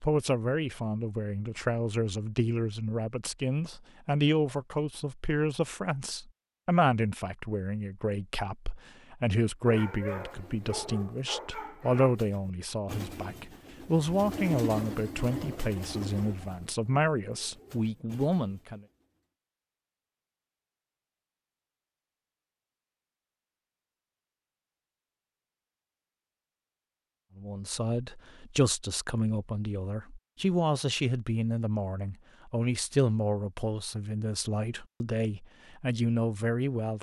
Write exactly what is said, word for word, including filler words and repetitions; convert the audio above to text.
Poets are very fond of wearing the trousers of dealers in rabbit skins and the overcoats of peers of France. A man, in fact, wearing a grey cap, and whose grey beard could be distinguished, although they only saw his back, was walking along about twenty paces in advance of Marius. Weak woman can... on one side, Justice coming up on the other. She was as she had been in the morning, only still more repulsive in this light day, and you know very well